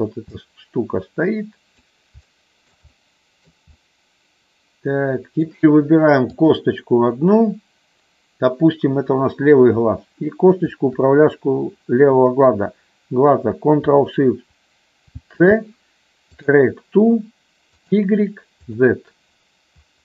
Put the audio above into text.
Вот эта штука стоит. Так, теперь выбираем косточку одну. Допустим, это у нас левый глаз. И косточку, управляшку левого глаза. Ctrl-Shift-C, Track to Y, Z.